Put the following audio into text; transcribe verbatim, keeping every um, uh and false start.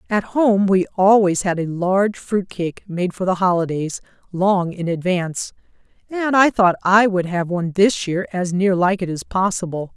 At home, we always had a large fruitcake made for the holidays, long in advance, and I thought I would have one this year as near like it as possible.